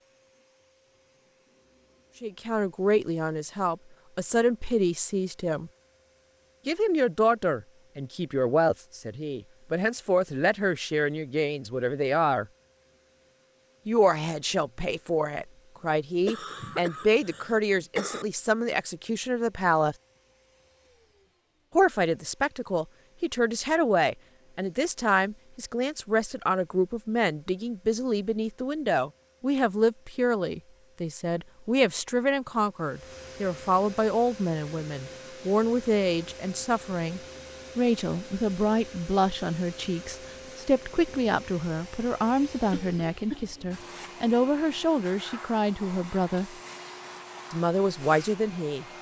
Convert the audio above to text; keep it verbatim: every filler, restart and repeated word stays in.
She had counted greatly on his help. A sudden pity seized him. "Give him your daughter, and keep your wealth," said he; "but henceforth let her share in your gains, whatever they are." "Your head shall pay for it," cried he, and bade the courtiers instantly summon the executioner to the palace. Horrified at the spectacle, he turned his head away, and this time his glance rested on a group of men digging busily beneath the window. "We have lived purely," they said; "we have striven and conquered." They were followed by old men and women, worn with age and suffering. Rachel, with a bright blush on her cheeks, stepped quickly up to her, put her arms about her neck and kissed her, and over her shoulder she cried to her brother. His mother was wiser than he.